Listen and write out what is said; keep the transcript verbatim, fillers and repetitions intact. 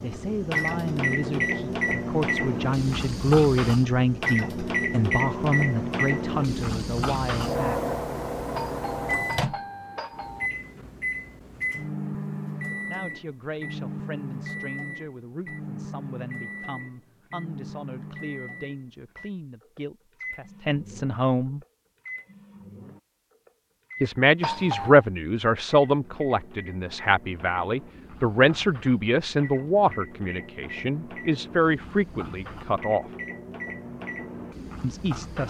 They say the lion and lizard keep the courts where giants had gloried and drank deep, and Bahram, that great hunter with a wild pack. Now to your grave shall friend and stranger, with ruth and son will then become, undishonoured, clear of danger, clean of guilt, past hence and home. His Majesty's revenues are seldom collected in this happy valley. The rents are dubious, and the water communication is very frequently cut off. Comes east thus